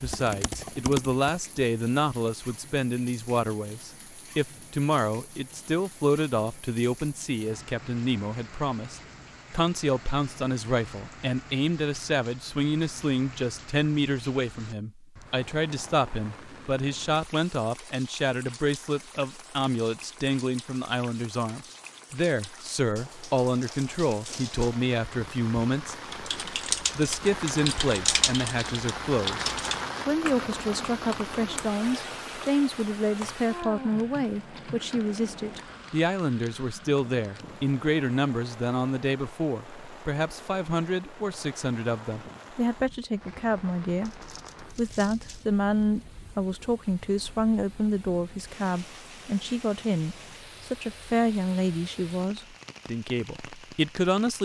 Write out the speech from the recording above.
Besides, it was the last day the Nautilus would spend in these waterways. If, tomorrow, it still floated off to the open sea as Captain Nemo had promised. Conseil pounced on his rifle and aimed at a savage swinging a sling just 10 meters away from him. I tried to stop him, but his shot went off and shattered a bracelet of amulets dangling from the islander's arm. "There, sir, all under control," he told me after a few moments. "The skiff is in place and the hatches are closed." When the orchestra struck up a fresh dance, James would have led his fair partner away, but she resisted. The islanders were still there, in greater numbers than on the day before, perhaps 500 or 600 of them. "We had better take a cab, my dear." With that, the man I was talking to swung open the door of his cab, and she got in. Such a fair young lady she was. Cable. It could honestly